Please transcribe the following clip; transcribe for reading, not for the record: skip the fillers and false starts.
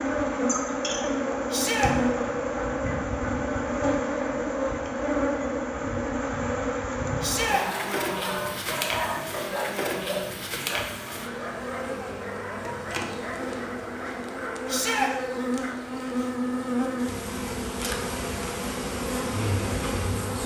(no speech)